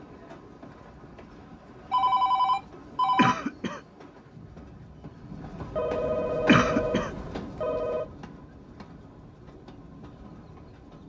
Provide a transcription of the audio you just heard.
(no speech)